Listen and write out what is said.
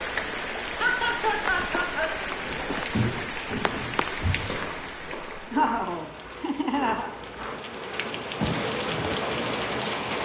Oh.